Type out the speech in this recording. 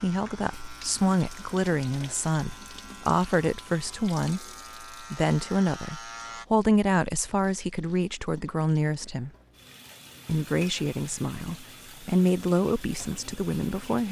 He held it up, swung it glittering in the sun, offered it first to one, then to another, holding it out as far as he could reach toward the girl nearest him. Ingratiating smile, and made low obeisance to the women before him.